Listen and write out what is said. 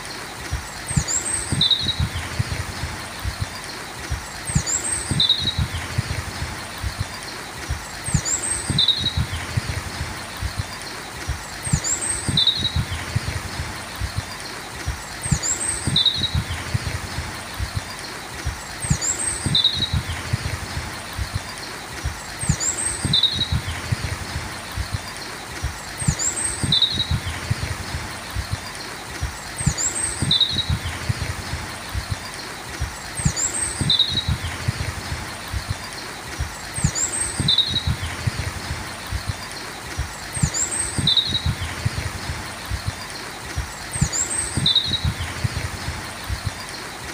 (no speech)